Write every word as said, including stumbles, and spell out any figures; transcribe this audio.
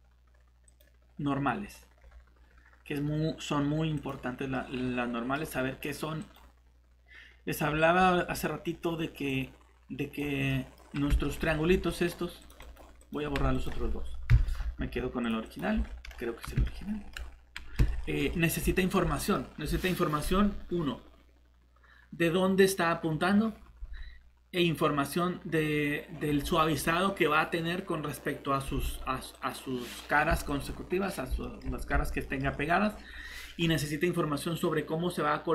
normales, que es muy, son muy importantes la, las normales, saber qué son. Les hablaba hace ratito de que, de que nuestros triangulitos estos, voy a borrar los otros dos, me quedo con el original, creo que es el original. Eh, necesita información, necesita información uno, de dónde está apuntando, e información de, del suavizado que va a tener con respecto a sus, a, a sus caras consecutivas, a su, las caras que tenga pegadas, y necesita información sobre cómo se va a